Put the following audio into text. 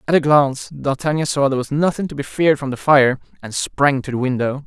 At a glance, D'Artagnan saw there was nothing to be feared from the fire, and sprang to the window.